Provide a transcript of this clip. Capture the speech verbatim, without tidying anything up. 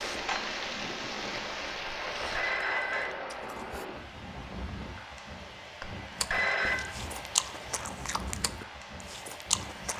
(no speech)